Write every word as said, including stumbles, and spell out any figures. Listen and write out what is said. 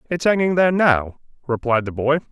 "It's hanging there now," replied the boy.